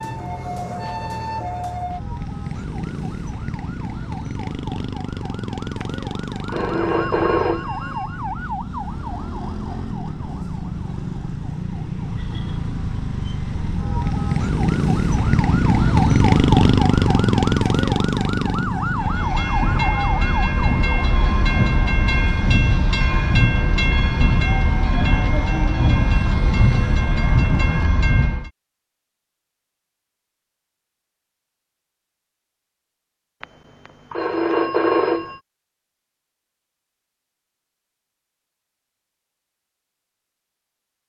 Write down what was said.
(no speech)